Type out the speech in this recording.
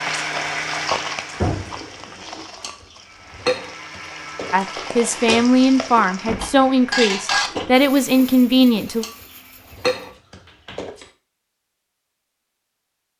His family and farm had so increased that it was inconvenient to